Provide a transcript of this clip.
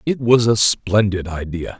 It was a splendid idea.